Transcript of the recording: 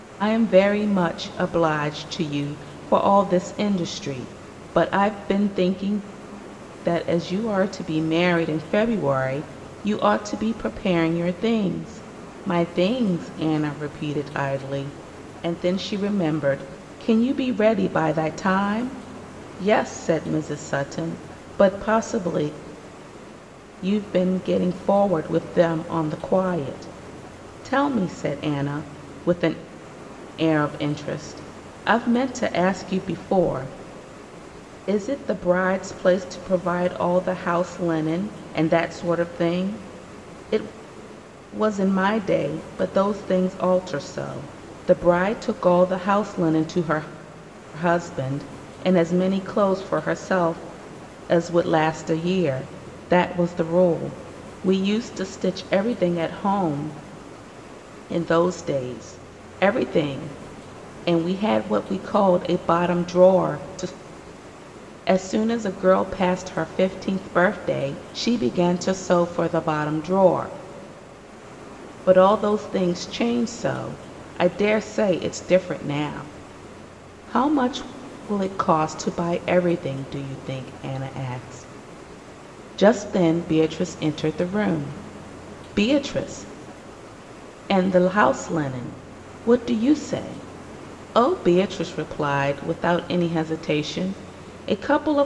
I am very much obliged to you for all this industry, but I've been thinking that as you are to be married in February, you ought to be preparing your things." "My things," Anna repeated idly, and then she remembered. "Can you be ready by that time?" "Yes," said Mrs. Sutton, "but possibly you've been getting forward with them on the quiet." "Tell me," said Anna, with an air of interest. "I've meant to ask you before. Is it the bride's place to provide all the house linen and that sort of thing? It was in my day, but those things alter so. The bride took all the house linen to her husband, and as many clothes for herself as would last a year. That was the rule. We used to stitch everything at home in those days. Everything. And we had what we called a bottom drawer. As soon as a girl passed her 15th birthday, she began to sew for the bottom drawer. But all those things changed so. I dare say it's different now." "How much will it cost to buy everything, do you think?" Anna asked. Just then Beatrice entered the room. "Beatrice! And the house linen! What do you say?" "Oh," Beatrice replied without any hesitation, "a couple of